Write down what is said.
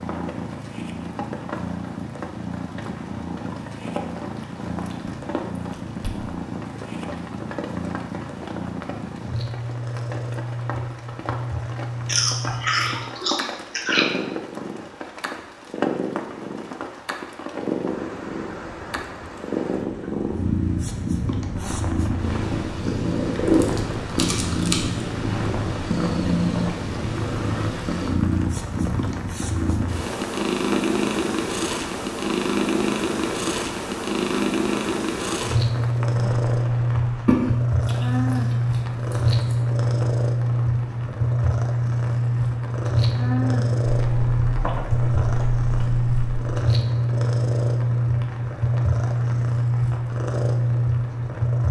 (no speech)